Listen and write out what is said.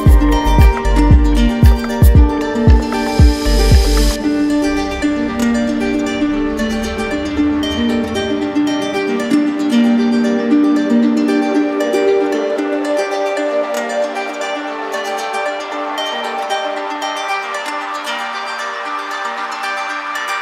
(no speech)